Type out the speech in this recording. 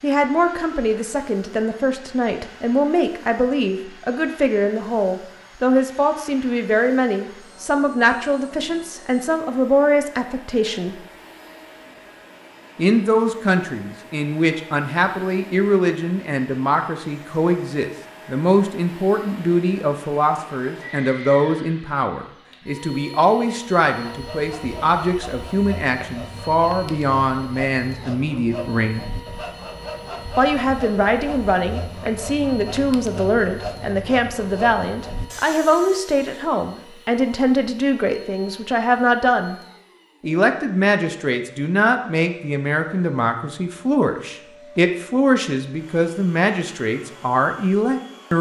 He had more company the second than the first night, and will make, I believe, a good figure in the whole, though his faults seem to be very many, some of natural deficience, and some of laborious affectation. In those countries in which unhappily irreligion and democracy coexist, the most important duty of philosophers and of those in power is to be always striving to place the objects of human action far beyond man's immediate range. While you have been riding and running, and seeing the tombs of the learned, and the camps of the valiant, I have only stayed at home, and intended to do great things which I have not done. Elected magistrates do not make the American democracy flourish. It flourishes because the magistrates are elected.